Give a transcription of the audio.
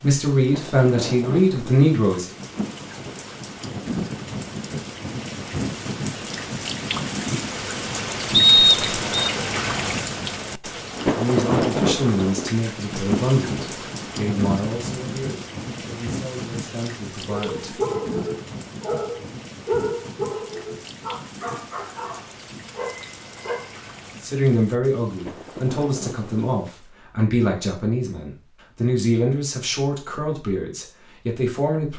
Mr. Reid found that he agreed with the Negroes. And used artificial means to make people abundant. Gagmar also agreed that he sold his bounty to violence. Considering them very ugly, and told us to cut them off and be like Japanese men. The New Zealanders have short, curled beards, yet they formerly